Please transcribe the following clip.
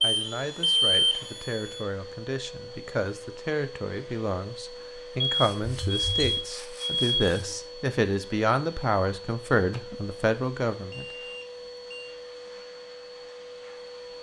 I deny this right to the territorial condition because the territory belongs in common to the states. I do this if it is beyond the powers conferred on the federal government